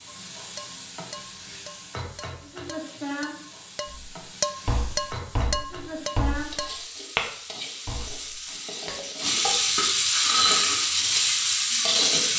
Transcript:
(no speech)